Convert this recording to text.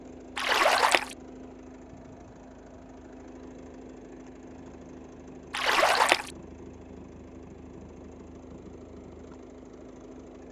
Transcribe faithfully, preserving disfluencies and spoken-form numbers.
(no speech)